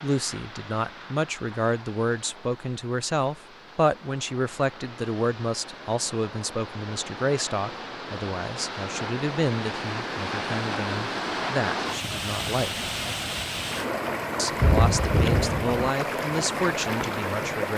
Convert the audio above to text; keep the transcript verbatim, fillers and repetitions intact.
Lucy did not much regard the word spoken to herself, but when she reflected that a word must also have been spoken to Mister Greystock, otherwise how should it have been that he never found again that she did not like? A loss that makes the whole life a misfortune to be much regretted.